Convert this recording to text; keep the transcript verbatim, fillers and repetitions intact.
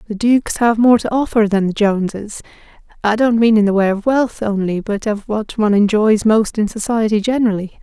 The Dukes have more to offer than the Joneses. I don't mean in the way of wealth only, but of what one enjoys most in society generally.